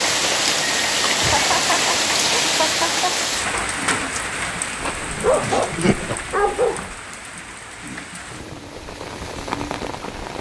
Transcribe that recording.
(no speech)